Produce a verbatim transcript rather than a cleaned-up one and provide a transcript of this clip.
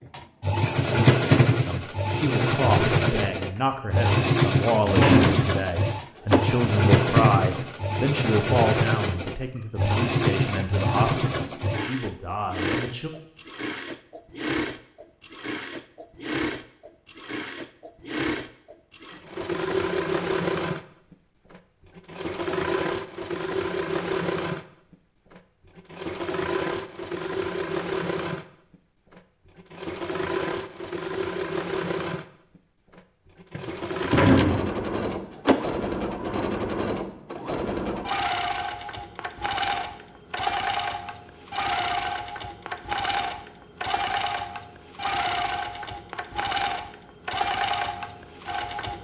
She will cross today and knock her head against the wall again today, and the children will cry. Then she will fall down and be taken to the police station and to the hospital. She will die, and the children...